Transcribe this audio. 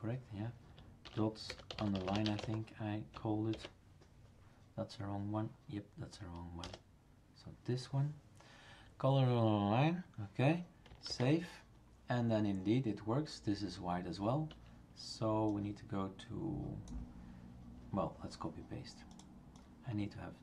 Correct, yeah. Dots on the line, I think I called it. That's the wrong one. Yep, that's the wrong one. So this one. Color on the line. Okay. Save. And then indeed it works. This is white as well. So we need to go to, well, let's copy paste. I need to have